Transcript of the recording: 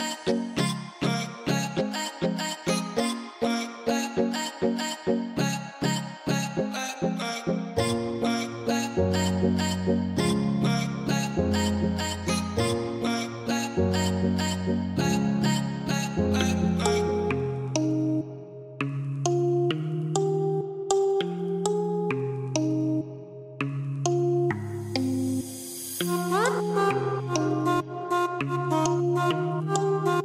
(no speech)